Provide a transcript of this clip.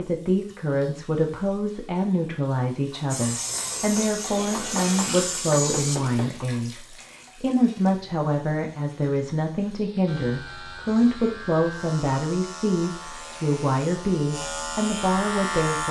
that these currents would oppose and neutralize each other, and therefore none would flow in one end. Inasmuch, however, as there is nothing to hinder, current would flow from battery C through wire B, and the bar would therefore